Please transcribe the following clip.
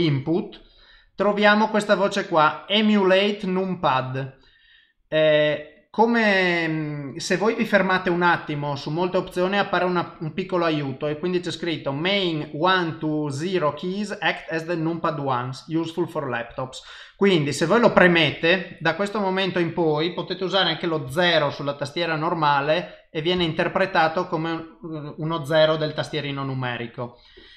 input, troviamo questa voce qua, emulate numpad. Come se voi vi fermate un attimo su molte opzioni appare un piccolo aiuto e quindi c'è scritto main 1 to 0 keys act as the numpad ones, useful for laptops. Quindi se voi lo premete, da questo momento in poi potete usare anche lo 0 sulla tastiera normale e viene interpretato come uno 0 del tastierino numerico.